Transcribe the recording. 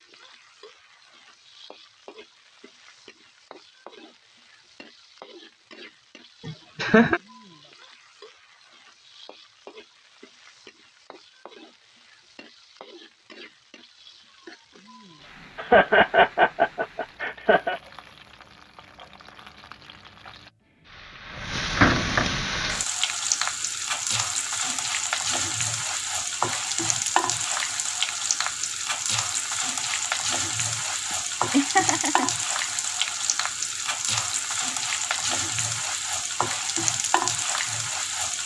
(no speech)